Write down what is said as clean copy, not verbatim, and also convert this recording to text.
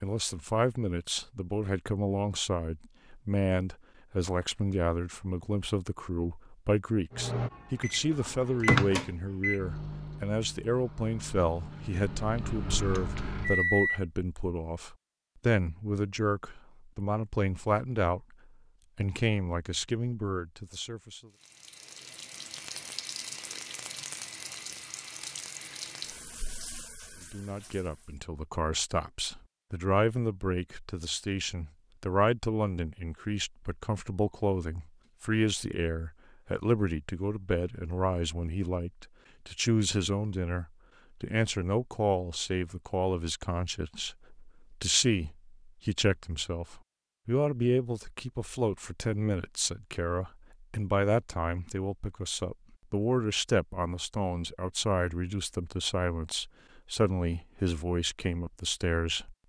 In less than 5 minutes, the boat had come alongside, manned, as Lexman gathered from a glimpse of the crew, by Greeks. He could see the feathery wake in her rear, and as the aeroplane fell, he had time to observe that a boat had been put off. Then, with a jerk, the monoplane flattened out and came like a skimming bird to the surface of the... Do not get up until the car stops. The drive and the brake to the station, the ride to London in creased but comfortable clothing, free as the air, at liberty to go to bed and rise when he liked, to choose his own dinner, to answer no call save the call of his conscience, to see. He checked himself. "We ought to be able to keep afloat for 10 minutes, said Kara, "and by that time they will pick us up." The warder's step on the stones outside reduced them to silence. Suddenly his voice came up the stairs.